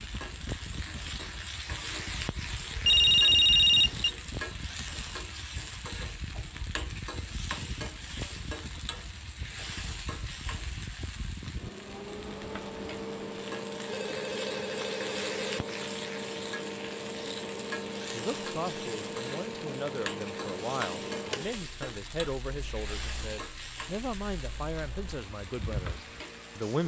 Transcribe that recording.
He looked thoughtfully from one to another of them for a while, and then he turned his head over his shoulders and said, "Never mind the fire and pincers, my good brothers. The women